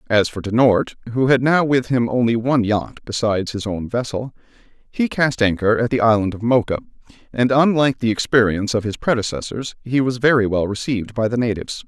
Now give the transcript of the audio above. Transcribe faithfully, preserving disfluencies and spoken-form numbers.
As for de Noort, who had now with him only one yacht besides his own vessel, he cast anchor at the island of Mocha, and unlike the experience of his predecessors, he was very well received by the natives.